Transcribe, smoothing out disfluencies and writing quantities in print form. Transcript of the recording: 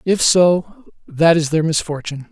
If so, that is their misfortune.